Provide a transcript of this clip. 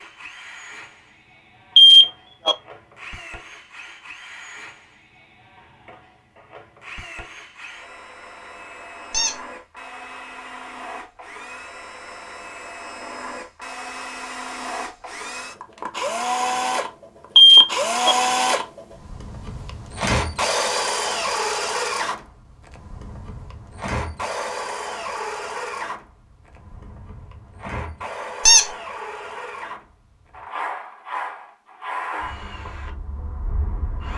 (no speech)